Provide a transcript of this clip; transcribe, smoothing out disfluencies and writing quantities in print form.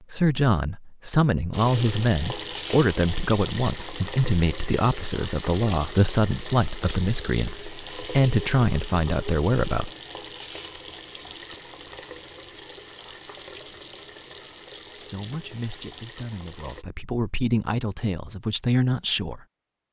Sir John, summoning all his men, ordered them to go at once and intimate to the officers of the law the sudden flight of the miscreants, and to try and find out their whereabouts. So much mischief is done in the world by people repeating idle tales of which they are not sure.